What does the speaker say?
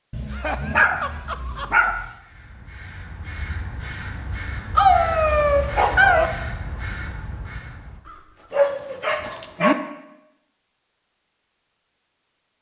(no speech)